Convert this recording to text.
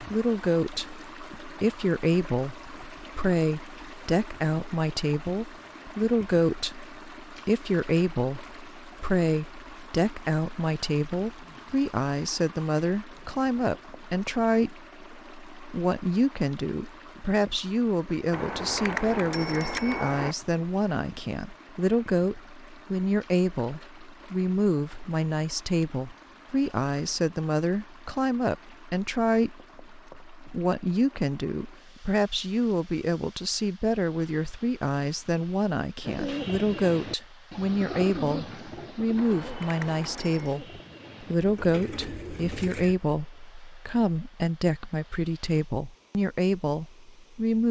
Little goat, if you're able, pray, deck out my table. Little goat, if you're able, pray, deck out my table. 3 Eyes, said the mother, climb up and try what you can do. Perhaps you will be able to see better with your 3 eyes than 1 eye can. Little goat, when you're able, remove my nice table. 3 Eyes, said the mother, climb up and try what you can do. Perhaps you will be able to see better with your 3 eyes than 1 eye can. Little goat, when you're able, remove my nice table. Little goat, if you're able, come and deck my pretty table. When you're able, remove